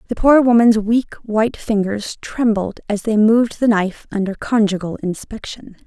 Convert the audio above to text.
The poor woman's weak white fingers trembled as they moved the knife under conjugal inspection.